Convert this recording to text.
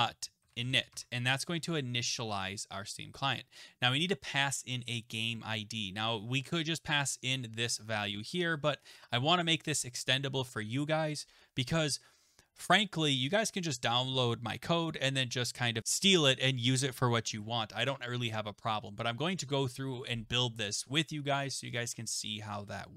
init, and that's going to initialize our Steam client. Now we need to pass in a game ID. Now we could just pass in this value here, but I want to make this extendable for you guys because frankly, you guys can just download my code and then just kind of steal it and use it for what you want. I don't really have a problem, but I'm going to go through and build this with you guys so you guys can see how that